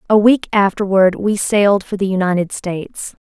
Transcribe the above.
A week afterward, we sailed for the United States.